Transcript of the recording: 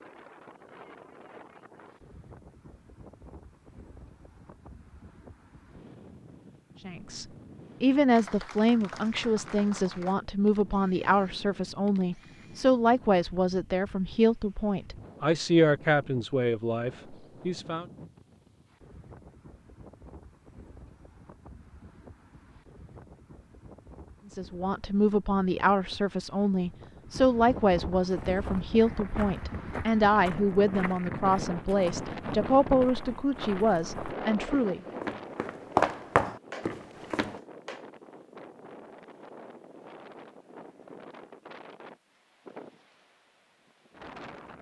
Shanks. Even as the flame of unctuous things is wont to move upon the outer surface only, so likewise was it there from heel to point. I see our captain's way of life. He's found... is wont to move upon the outer surface only, so likewise was it there from heel to point. And I, who with them on the cross emplaced, Jacopo Rusticucci was, and truly...